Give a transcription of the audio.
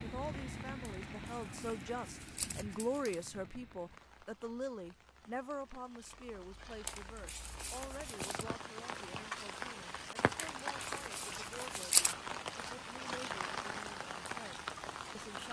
With all these families beheld so just and glorious her people, that the lily, never upon the spear was placed reverse, already was brought to Lothian and Fortuna, and still more pious with the war-worthy, as if new labour was renewed on head.